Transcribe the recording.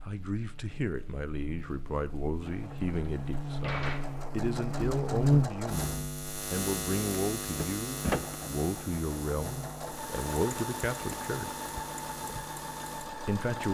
"I grieve to hear it, my liege," replied Wolsey, heaving a deep sigh. "It is an ill-omened union, and will bring woe to you, woe to your realm, and woe to the Catholic Church." Infatuation